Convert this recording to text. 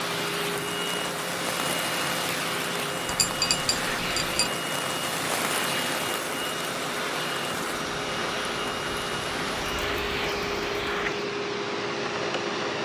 (no speech)